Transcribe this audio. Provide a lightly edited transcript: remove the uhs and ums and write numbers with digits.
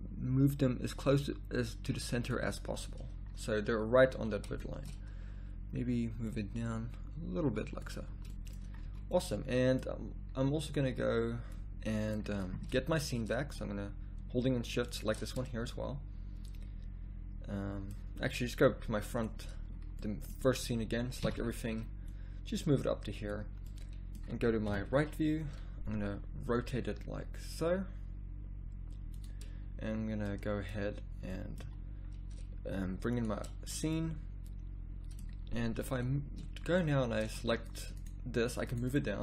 move them as close to the center as possible. So they're right on that width line. Maybe move it down a little bit like so. Awesome. And I'm also going to go and get my scene back. So I'm going to, holding in Shift, select this one here as well. Actually, just go to my front, the first scene again, select everything, just move it up to here, and go to my right view. I'm going to rotate it like so, and I'm going to go ahead and bring in my scene. And if I go now and I select this, I can move it down.